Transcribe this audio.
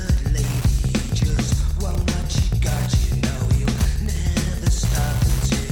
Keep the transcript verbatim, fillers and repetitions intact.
(no speech)